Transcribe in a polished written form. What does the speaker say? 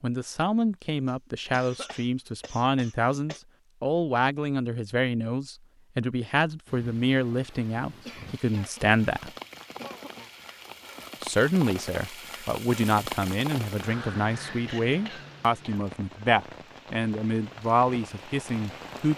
When the salmon came up the shallow streams to spawn in thousands, all waggling under his very nose, it would be hazard for the mere lifting out. He couldn't stand that. "Certainly, sir. But would you not come in and have a drink of nice sweet whey?" asked him of Macbeth, and amid volleys of hissing, Hoop